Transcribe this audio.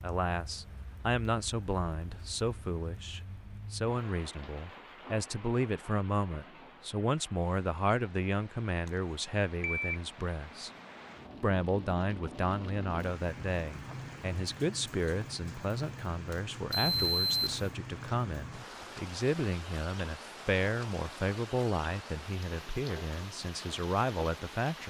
Alas, I am not so blind, so foolish, so unreasonable, as to believe it for a moment. So once more the heart of the young commander was heavy within his breast. Bramble dined with Don Leonardo that day, and his good spirits and pleasant converse were afterwards the subject of comment, exhibiting him in a far more favorable light than he had appeared in since his arrival at the factory.